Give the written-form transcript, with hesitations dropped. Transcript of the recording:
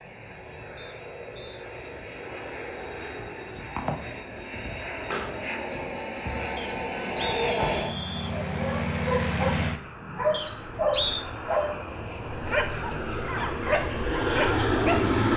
(no speech)